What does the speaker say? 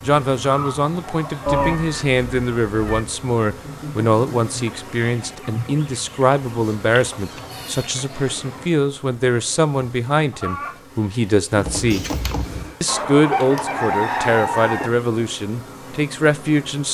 Jean Valjean was on the point of dipping his hand in the river once more, when all at once he experienced an indescribable embarrassment, such as a person feels when there is someone behind him whom he does not see. This good old quarter, terrified at the revolution, takes refuge in